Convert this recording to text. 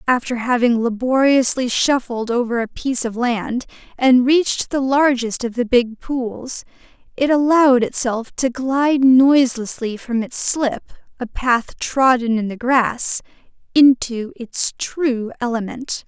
after having laboriously shuffled over a piece of land and reached the largest of the big pools, it allowed itself to glide noiselessly from its slip, a path trodden in the grass, into its true element.